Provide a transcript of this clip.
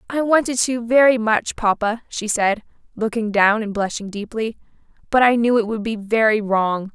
"I wanted to very much, Papa," she said, looking down and blushing deeply. "But I knew it would be very wrong.